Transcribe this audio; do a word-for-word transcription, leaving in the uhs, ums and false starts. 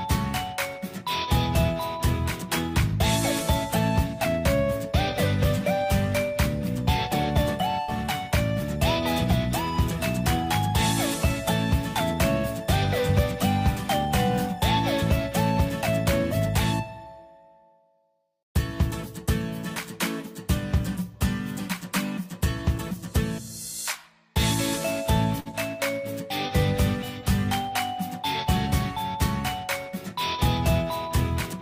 (no speech)